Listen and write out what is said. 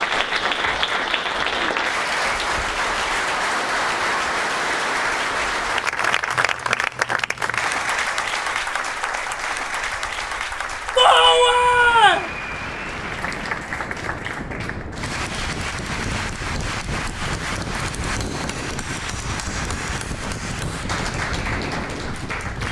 (no speech)